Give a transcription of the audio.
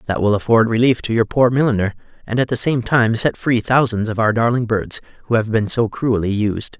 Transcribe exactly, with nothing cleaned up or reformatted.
that will afford relief to your poor milliner, and at the same time set free thousands of our darling birds who have been so cruelly used.